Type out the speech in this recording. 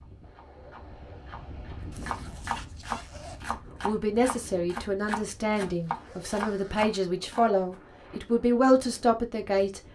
will be necessary to an understanding of some of the pages which follow. It will be well to stop at the gate